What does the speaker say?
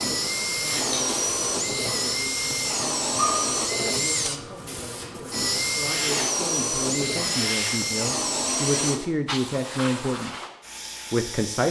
Which will appear to attach no importance. With concise